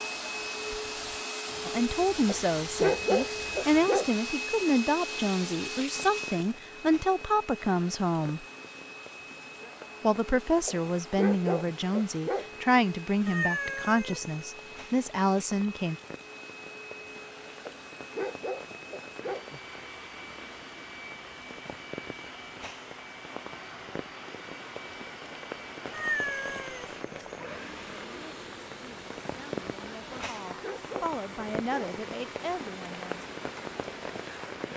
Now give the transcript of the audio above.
and told him so, said Pip, and asked him if he couldn't adopt Jonesy, or something, until Papa comes home. While the Professor was bending over Jonesy, trying to bring him back to consciousness, Miss Allison came followed by another that made everyone run.